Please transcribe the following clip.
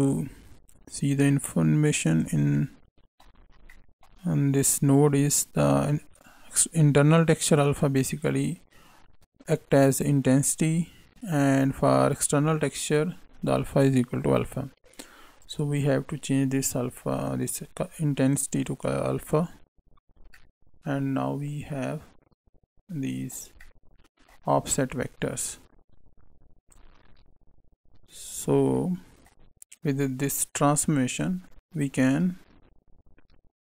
see the information on this node is the internal texture alpha basically act as intensity, and for external texture the alpha is equal to alpha. So we have to change this intensity to alpha, and now we have these offset vectors. So with this transformation we can